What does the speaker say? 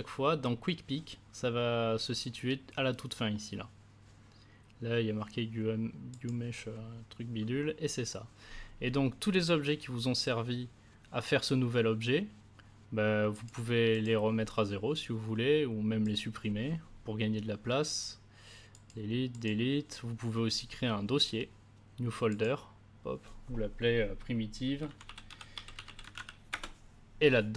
chaque fois. Dans Quick Pick, ça va se situer à la toute fin ici là. Là il y a marqué UMesh truc bidule et c'est ça. Et donc tous les objets qui vous ont servi à faire ce nouvel objet, bah, vous pouvez les remettre à 0 si vous voulez, ou même les supprimer pour gagner de la place. Delete, delete. Vous pouvez aussi créer un dossier, new folder, hop, vous l'appelez primitive. Et là-dedans